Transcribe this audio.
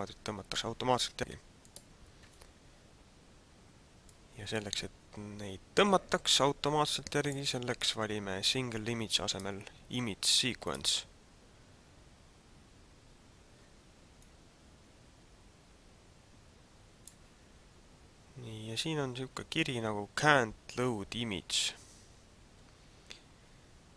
tõmmatakse automaatselt järgi. Ja selleks, et neid tõmmataks automaatselt järgi, selleks valime single image asemel image sequence. Nii, ja siin on niisugune kiri nagu can't load image.